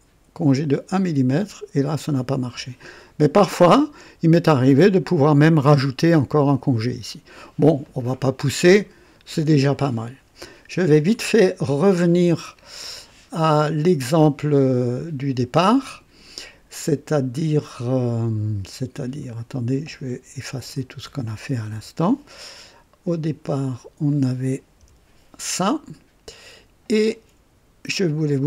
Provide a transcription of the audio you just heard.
congé de 1 mm, et là ça n'a pas marché. Mais parfois, il m'est arrivé de pouvoir même rajouter encore un congé ici. Bon, on ne va pas pousser, c'est déjà pas mal. Je vais vite fait revenir à l'exemple du départ, c'est-à-dire, attendez, je vais effacer tout ce qu'on a fait à l'instant. Au départ, on avait ça, et je voulais vous